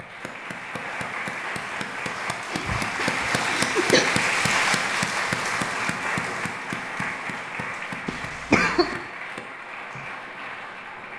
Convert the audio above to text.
(no speech)